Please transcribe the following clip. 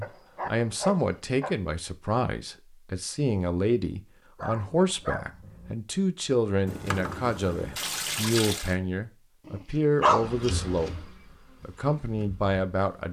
I am somewhat taken by surprise at seeing a lady on horseback and 2 children in a kajave, mule pannier, appear over the slope, accompanied by about a